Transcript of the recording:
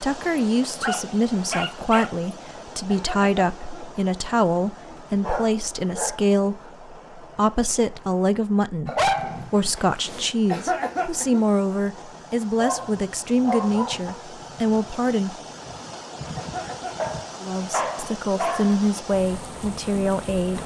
Tucker used to submit himself quietly to be tied up in a towel and placed in a scale opposite a leg of mutton or Scotch cheese. Lucy, moreover, is blessed with extreme good nature and will pardon. Loves obstacles in his way, material aid,